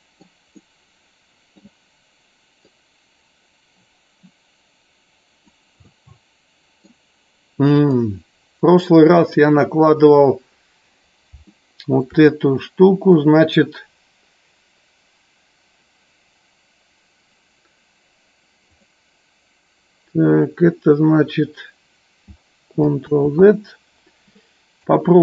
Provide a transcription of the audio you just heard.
В прошлый раз я накладывал вот эту штуку, значит, так, это значит Ctrl-Z. Попробуем.